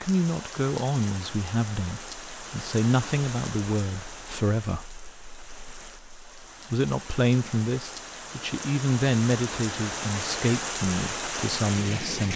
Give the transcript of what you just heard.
Can you not go on as we have done, and say nothing about the word forever? Was it not plain from this that she even then meditated an escape from you to some less